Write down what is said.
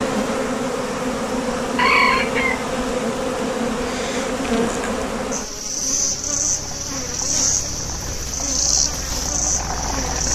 (no speech)